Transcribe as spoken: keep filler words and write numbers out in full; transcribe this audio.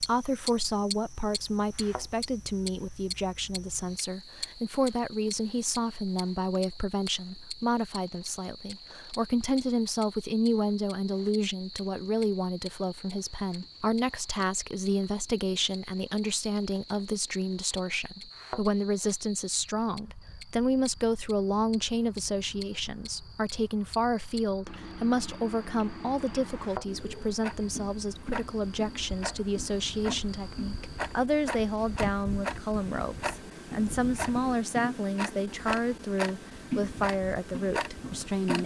Author foresaw what parts might be expected to meet with the objection of the censor, and for that reason he softened them by way of prevention, modified them slightly, or contented himself with innuendo and allusion to what really wanted to flow from his pen. Our next task is the investigation and the understanding of this dream distortion. But when the resistance is strong, then we must go through a long chain of associations, are taken far afield, and must overcome all the difficulties which present themselves as critical objections to the association technique. Others they hauled down with column ropes, and some smaller saplings they charred through with fire at the root, restraining